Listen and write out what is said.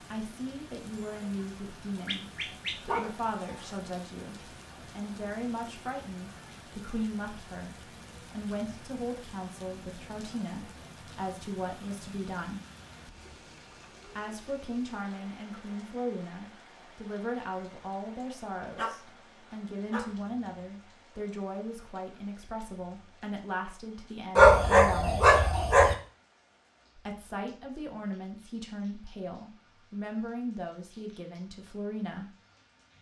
I see that you are in league with demons. Your father shall judge you. And very much frightened, the queen left her, and went to hold counsel with Troutina as to what was to be done. As for King Charming and Queen Florina, delivered out of all their sorrows, and given to one another, their joy was quite inexpressible, and it lasted to the end of their lives. At sight of the ornaments he turned pale, remembering those he had given to Florina.